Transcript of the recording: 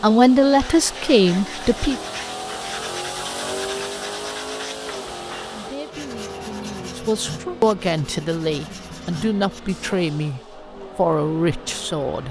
And when the letters came, the people was true again to the lake, and do not betray me for a rich sword.